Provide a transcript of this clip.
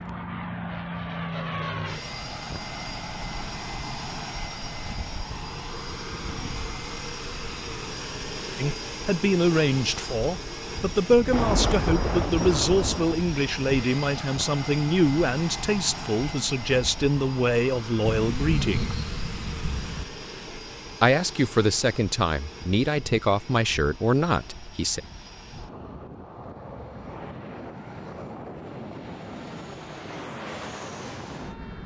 Had been arranged for, but the Burgomaster hoped that the resourceful English lady might have something new and tasteful to suggest in the way of loyal greeting. "I ask you for the second time, need I take off my shirt or not?" he said.